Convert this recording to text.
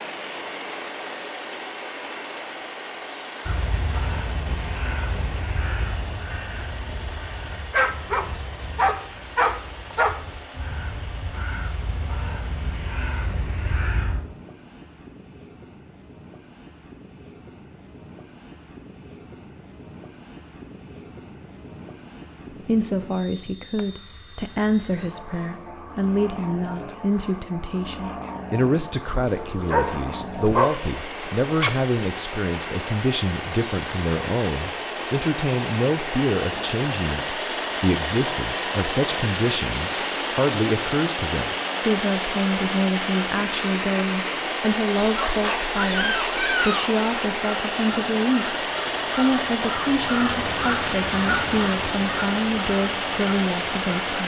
insofar as he could, to answer his prayer and lead him not into temptation. In aristocratic communities, the wealthy, never having experienced a condition different from their own, entertain no fear of changing it. The existence of such conditions hardly occurs to them. Theodora panged to hear that he was actually going, and her love pulsed higher, but she also felt a sense of relief, somewhat as a conscientious housebreaker might feel upon finding the door securely locked against him.